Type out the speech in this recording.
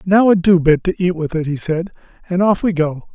"Now a do bit to eat with it," he said, "and off we go."